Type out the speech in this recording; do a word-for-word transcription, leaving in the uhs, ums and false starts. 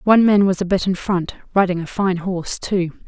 One man was a bit in front, riding a fine horse too,